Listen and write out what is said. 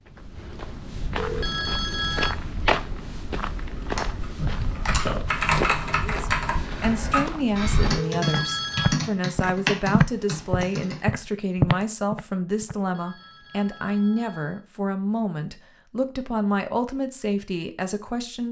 And strain the acid in the others. Goodness, I was about to display in extricating myself from this dilemma, and I never, for a moment, looked upon my ultimate safety as a question